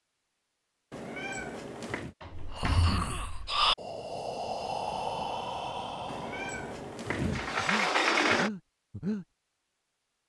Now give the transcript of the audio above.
(no speech)